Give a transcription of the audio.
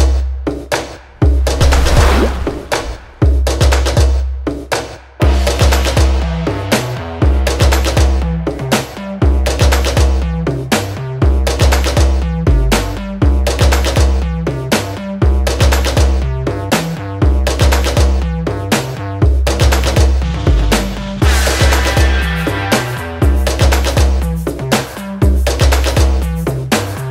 (no speech)